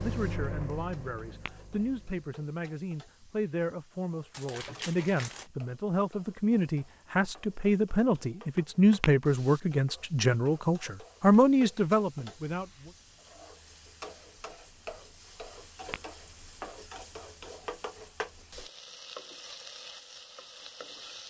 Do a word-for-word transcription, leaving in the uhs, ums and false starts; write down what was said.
literature and the libraries. The newspapers and the magazines play there a foremost role. And again, the mental health of the community has to pay the penalty if its newspapers work against general culture. Harmonious development without...